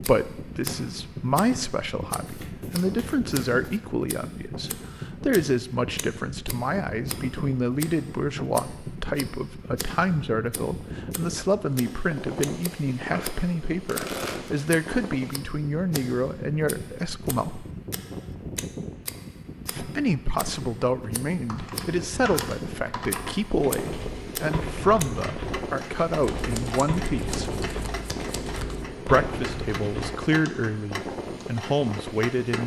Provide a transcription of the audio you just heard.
But this is my special hobby, and the differences are equally obvious. There is as much difference to my eyes between the leaded bourgeois type of a Times article and the slovenly print of an evening halfpenny paper as there could be between your Negro and your Eskimo. If any possible doubt remained, it is settled by the fact that keep away and from the are cut out in one piece. Breakfast table was cleared early, and Holmes waited in